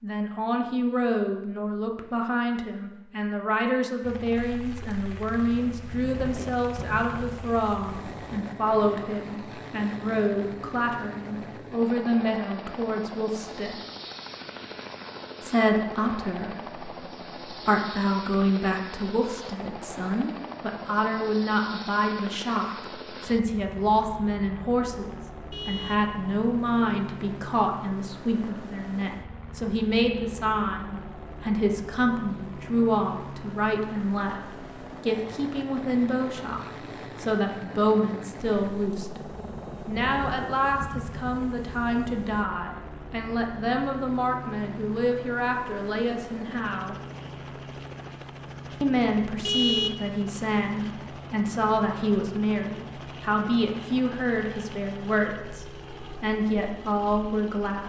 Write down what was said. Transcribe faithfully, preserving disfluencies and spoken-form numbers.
Then on he rode, nor looked behind him, and the riders of the Barings and the Wormings drew themselves out of the throng and followed him, and rode clattering over the meadow towards Wulstead. Said Otter, "Art thou going back to Wulstead, son?" But Otter would not abide the shock, since he had lost men and horses, and had no mind to be caught in the sweep of their net. So he made the sign, and his company drew off to right and left, yet keeping within bowshot, so that the bowmen still loosed. Now at last has come the time to die, and let them of the Markmen who live hereafter lay us in how. Men perceived that he sang, and saw that he was merry, howbeit few heard his very words, and yet all were glad.